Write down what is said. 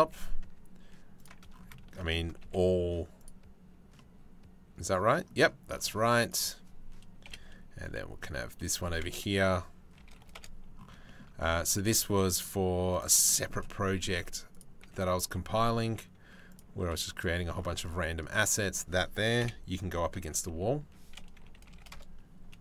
up. I mean, all... Is that right? Yep, that's right. And then we can have this one over here. So this was for a separate project that I was compiling, where I was just creating a whole bunch of random assets. That there, you can go up against the wall.